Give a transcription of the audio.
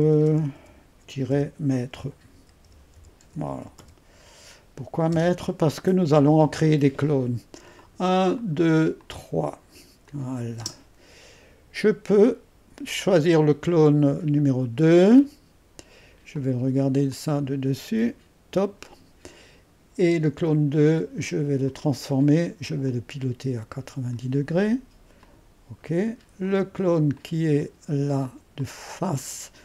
maître. Voilà. Pourquoi maître? Parce que nous allons en créer des clones. 1, 2, 3. Voilà. Je peux choisir le clone numéro 2. Je vais regarder ça de dessus. Top. Et le clone 2, je vais le transformer. Je vais le piloter à 90 degrés. OK. Le clone qui est là de face,